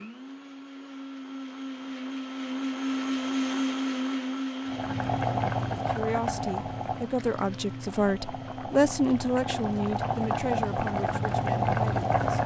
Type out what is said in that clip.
Curiosity, like other objects of art, less an intellectual need than a treasure upon which rich men pride themselves.